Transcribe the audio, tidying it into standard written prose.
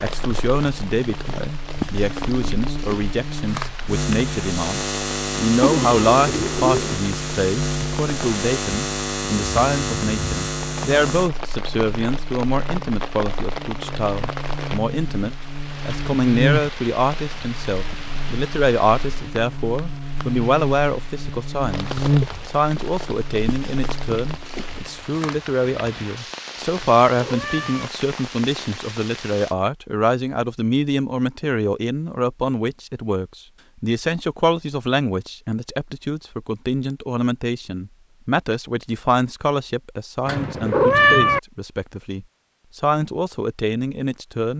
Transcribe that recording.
exclusiones debitare, the exclusions or rejections which nature demands, we know how large a part these play, according to Bacon, in the science of nature. They are both subservient to a more intimate quality of good style, more intimate, as coming nearer to the artist himself. The literary artist, therefore, will be well aware of physical science, science also attaining, in its turn, its true literary ideal. So far I have been speaking of certain conditions of the literary art arising out of the medium or material in or upon which it works, the essential qualities of language and its aptitude for contingent ornamentation, matters which define scholarship as science and good taste, respectively, science also attaining, in its turn,